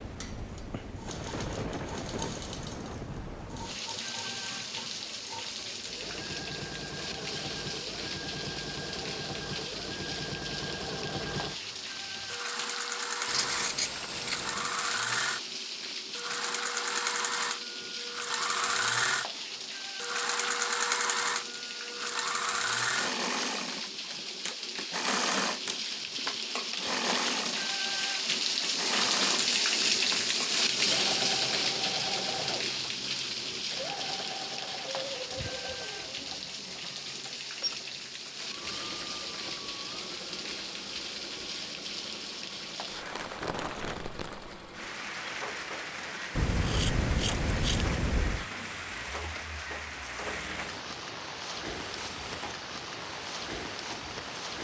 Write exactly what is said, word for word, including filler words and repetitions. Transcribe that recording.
(no speech)